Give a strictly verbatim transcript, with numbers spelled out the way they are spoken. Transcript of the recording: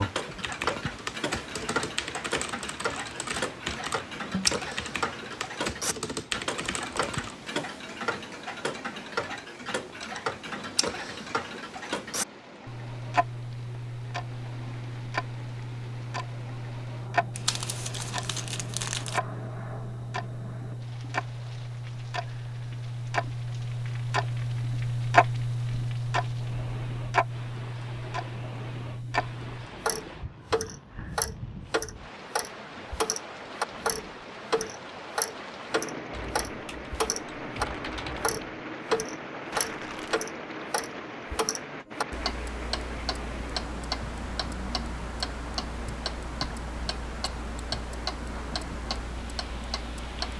(no speech)